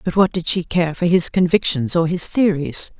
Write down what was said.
But what did she care for his convictions or his theories?